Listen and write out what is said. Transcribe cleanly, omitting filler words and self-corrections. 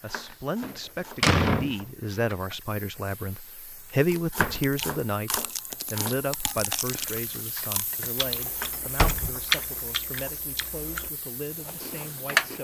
A splendid spectacle indeed is that of our spider's labyrinth, heavy with the tears of the night, then lit up by the first rays of the sun. As it lay, the mouth of the receptacle is hermetically closed with a lid of the same white silk.